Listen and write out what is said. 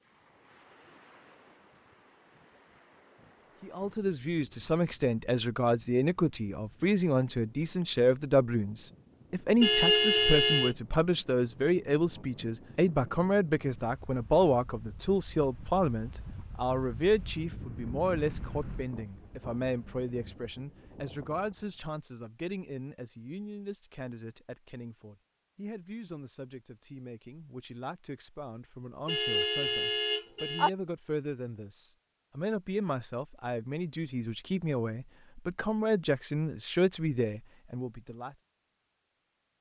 He altered his views to some extent as regards the iniquity of freezing onto a decent share of the doubloons. If any tactless person were to publish those very able speeches made by Comrade Bickersdyke when a bulwark of the Tulse Hill Parliament, our revered chief would be more or less caught bending, if I may employ the expression, as regards his chances of getting in as a Unionist candidate at Kenningford. He had views on the subject of tea-making, which he liked to expound from an armchair or sofa, but he never got further than this. I may not be in myself, I have many duties which keep me away, but Comrade Jackson is sure to be there, and will be delighted.